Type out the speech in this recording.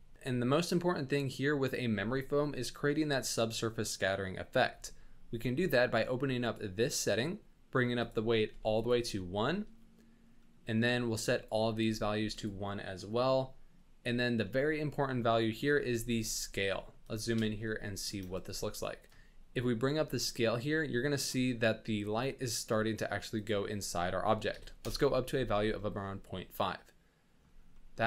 And the most important thing here with a memory foam is creating that subsurface scattering effect. We can do that by opening up this setting, bringing up the weight all the way to 1, and then we'll set all of these values to 1 as well. And then the very important value here is the scale. Let's zoom in here and see what this looks like. If we bring up the scale here, you're gonna see that the light is starting to actually go inside our object. Let's go up to a value of around 0.5.